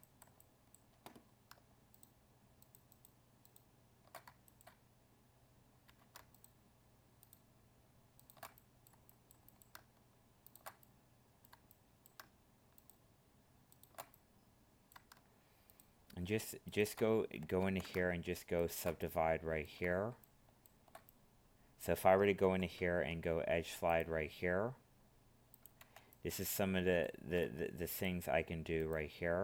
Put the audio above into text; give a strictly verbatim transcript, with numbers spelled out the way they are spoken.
And just just go go into here and just go subdivide right here. So if I were to go into here and go edge slide right here, this is some of the, the, the, the things I can do right here.